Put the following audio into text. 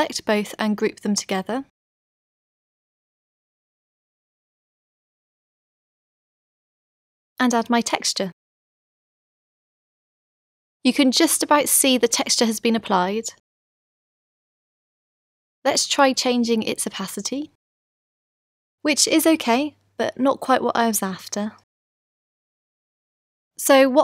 Select both and group them together. And add my texture. You can just about see the texture has been applied. Let's try changing its opacity, which is okay, but not quite what I was after. So what